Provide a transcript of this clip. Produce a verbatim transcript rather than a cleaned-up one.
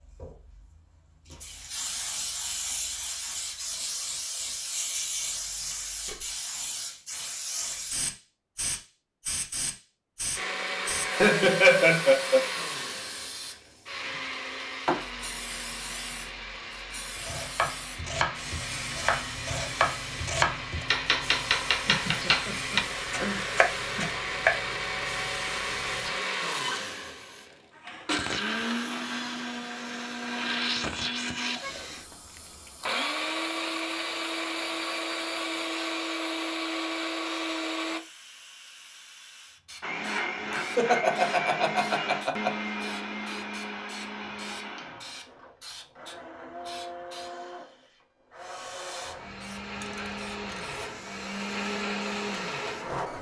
(no speech)